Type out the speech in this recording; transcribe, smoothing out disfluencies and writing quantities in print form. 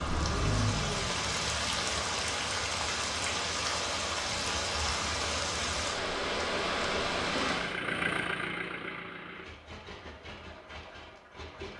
(no speech)